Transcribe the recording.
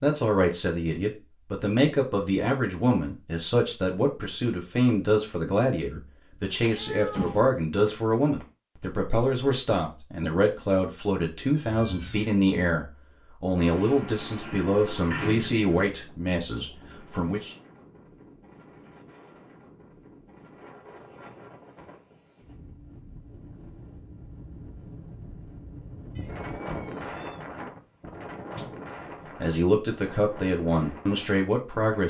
"That's all right," said the Idiot. "But the make up of the average woman is such that what pursuit of fame does for the gladiator, the chase after a bargain does for a woman." The propellers were stopped, and the Red Cloud floated 2,000 feet in the air, only a little distance below some fleecy white masses from which as he looked at the cup they had won, demonstrate what progress